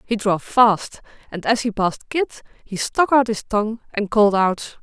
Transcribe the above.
He drove fast, and as he passed Kit, he stuck out his tongue and called out,